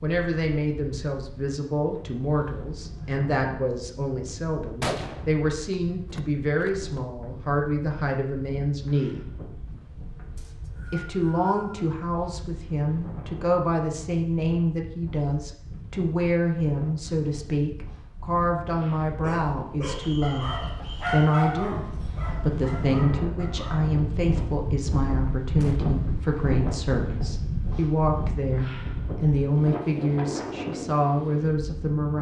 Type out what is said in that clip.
whenever they made themselves visible to mortals, and that was only seldom, they were seen to be very small, hardly the height of a man's knee. If to long to house with him, to go by the same name that he does, to wear him, so to speak, carved on my brow is to love, then I do. But the thing to which I am faithful is my opportunity for great service. He walked there, and the only figures she saw were those of the mirage.